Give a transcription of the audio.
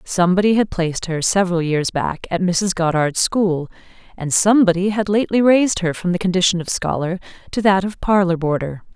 Somebody had placed her several years back at Mrs. Goddard's school, and somebody had lately raised her from the condition of scholar to that of parlor boarder.